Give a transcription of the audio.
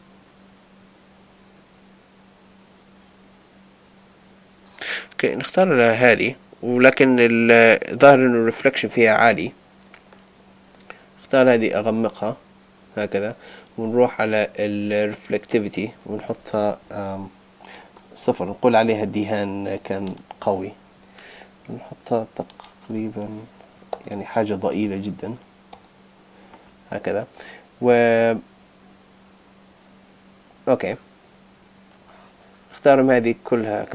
اوكي نختار هذه، ولكن الظاهر انه الريفلكشن فيها عالي. نختار هذه اغمقها هكذا، ونروح على الريفلكتيفيتي ونحطها 0، نقول عليها الدهان كان قوي، نحطها تقريبا يعني حاجة ضئيلة جدا هكذا. اوكي نختارهم هذه كلها